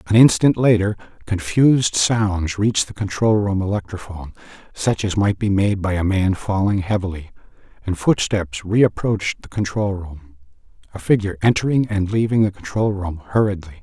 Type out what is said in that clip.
An instant later, confused sounds reached the control room electrophone, such as might be made by a man falling heavily, and footsteps reapproached the control room. A figure entering and leaving the control room hurriedly.